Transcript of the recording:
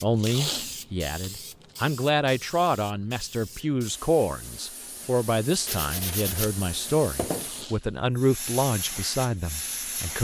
Only, he added, I'm glad I trod on Master Pugh's corns, for by this time he had heard my story, with an unroofed lodge beside them,